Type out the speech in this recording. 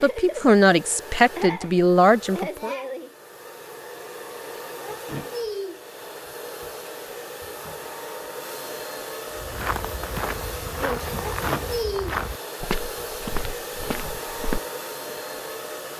But people are not expected to be large in proportion.